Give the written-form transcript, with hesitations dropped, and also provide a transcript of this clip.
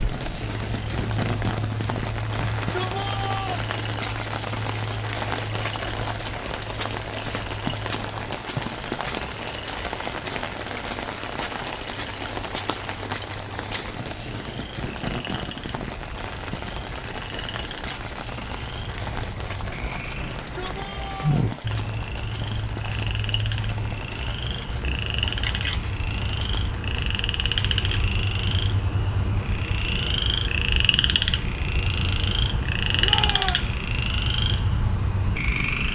(no speech)